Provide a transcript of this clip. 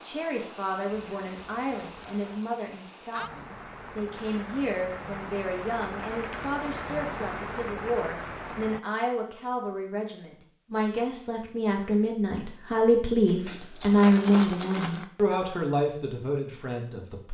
Cherry's father was born in Ireland and his mother in Scotland. They came here when very young, and his father served throughout the Civil War in an Iowa cavalry regiment. My guest left me after midnight, highly pleased, and I remained alone. Throughout her life the devoted friend of the